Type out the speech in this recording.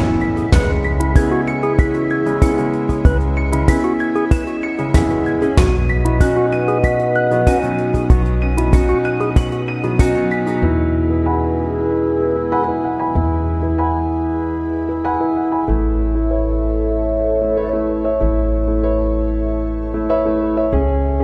(no speech)